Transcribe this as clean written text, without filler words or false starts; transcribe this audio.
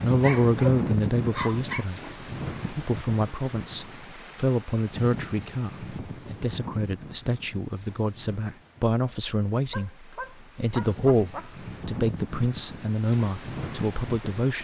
No longer ago than the day before yesterday, people from my province fell upon the territory Ka and desecrated a statue of the god Sabat by an officer in waiting, entered the hall to beg the prince and the nomarch to a public devotion.